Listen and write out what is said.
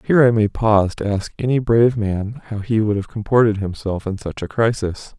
Here I may pause to ask any brave man how he would have comported himself in such a crisis.